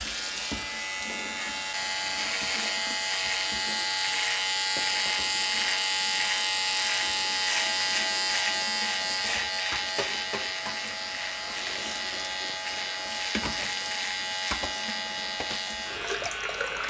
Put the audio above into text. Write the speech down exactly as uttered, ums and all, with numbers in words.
(no speech)